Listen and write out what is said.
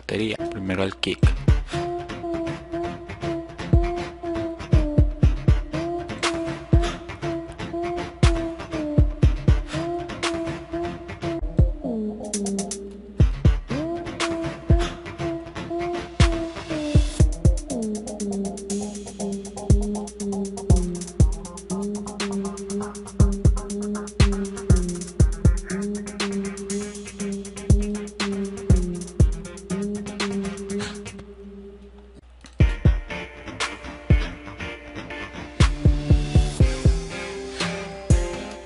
batería. Primero el kick.